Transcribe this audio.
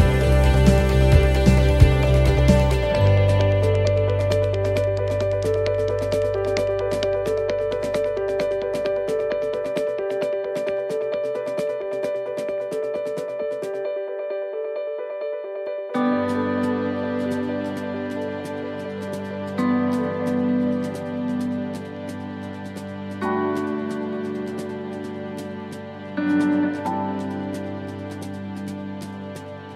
(no speech)